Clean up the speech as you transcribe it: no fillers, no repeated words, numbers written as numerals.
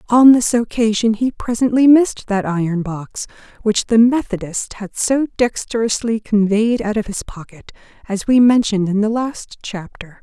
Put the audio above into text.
On this occasion he presently missed that iron box, which the Methodist had so dexterously conveyed out of his pocket, as we mentioned in the last chapter.